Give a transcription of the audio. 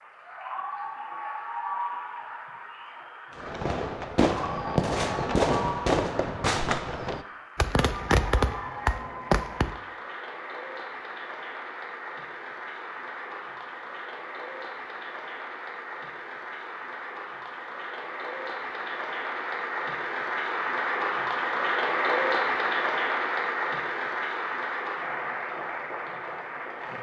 (no speech)